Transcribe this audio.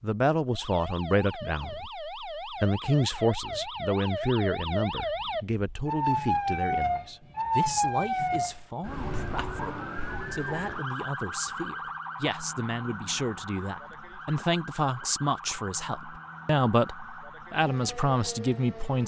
The battle was fought on Braddock Down, and the king's forces, though inferior in number, gave a total defeat to their enemies. This life is far preferable to that in the other sphere. Yes, the man would be sure to do that, and thank the fox much for his help. Now, but Adam has promised to give me points